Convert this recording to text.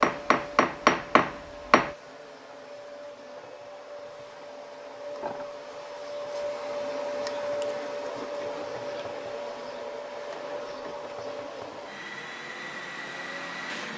(no speech)